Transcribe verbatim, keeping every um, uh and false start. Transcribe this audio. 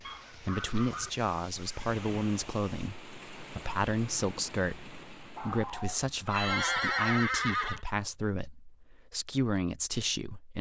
and between its jaws was part of a woman's clothing, a patterned silk skirt, gripped with such violence that the iron teeth had passed through it, skewering its tissue